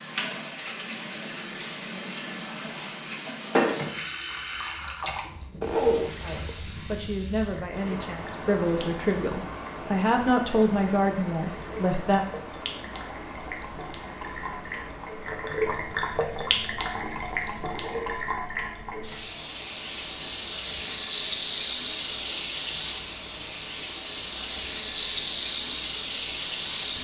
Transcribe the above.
But she is never by any chance frivolous or trivial. I have not told my garden yet, lest that...